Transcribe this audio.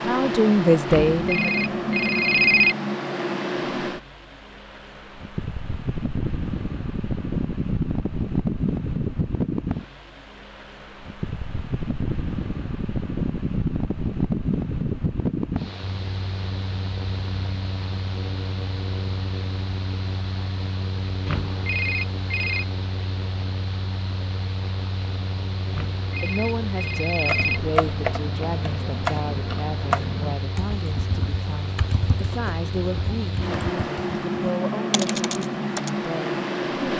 How doing this, Dave? But no one has dared to brave the two dragons that guard the cavern where the fountain is to be found. Besides, they were weak and weary, and were only a short distance in a day.